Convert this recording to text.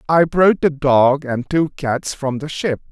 I brought the dog and 2 cats from the ship.